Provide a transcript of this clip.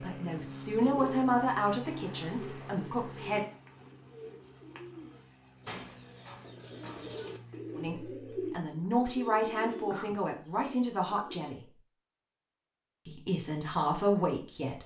But no sooner was her mother out of the kitchen, and the cook's head and the naughty right-hand forefinger went right into the hot jelly. "He isn't half awake yet,"